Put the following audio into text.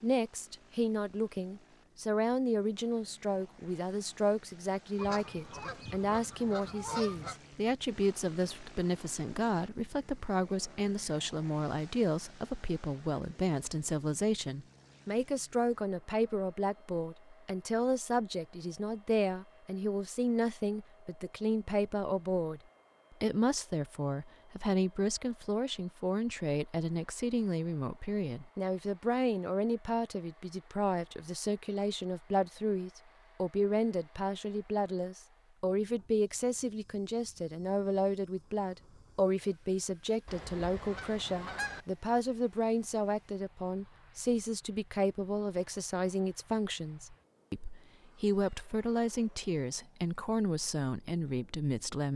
Next, he not looking, surround the original stroke with other strokes exactly like it, and ask him what he sees. The attributes of this beneficent god reflect the progress and the social and moral ideals of a people well advanced in civilization. Make a stroke on a paper or blackboard, and tell the subject it is not there, and he will see nothing but the clean paper or board. It must, therefore, have had a brisk and flourishing foreign trade at an exceedingly remote period. Now if the brain or any part of it be deprived of the circulation of blood through it, or be rendered partially bloodless, or if it be excessively congested and overloaded with blood, or if it be subjected to local pressure, the part of the brain so acted upon ceases to be capable of exercising its functions. He wept fertilizing tears, and corn was sown and reaped amidst laments.